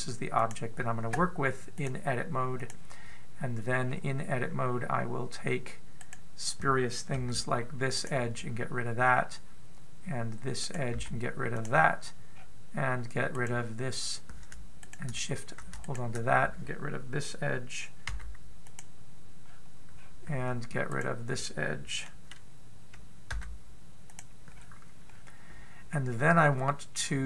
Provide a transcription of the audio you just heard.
is the object that I'm going to work with in edit mode. And then in edit mode, I will take spurious things like this edge and get rid of that, and this edge and get rid of that, and get rid of this, and shift, hold on to that, and get rid of this edge, and get rid of this edge. And then I want to